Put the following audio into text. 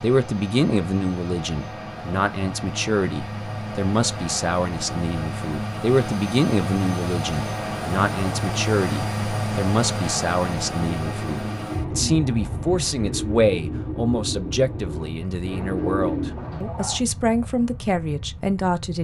They were at the beginning of the new religion, not in its maturity. There must be sourness in the young food. They were at the beginning of the new religion, not in its maturity. There must be sourness in the young food. It seemed to be forcing its way, almost objectively, into the inner world. As she sprang from the carriage and darted